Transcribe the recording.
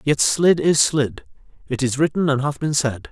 Yet slid is slid. It is written and hath been said.